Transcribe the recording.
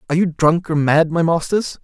Are you drunk or mad, my masters?